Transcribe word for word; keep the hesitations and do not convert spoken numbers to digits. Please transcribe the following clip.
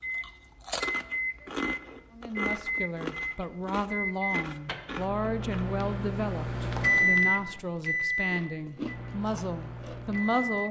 Strong and muscular, but rather long, large and well developed, the nostrils expanding. Muzzle. The muzzle